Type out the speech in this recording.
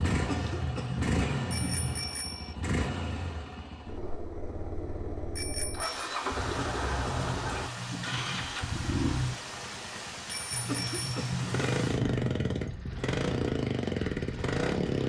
(no speech)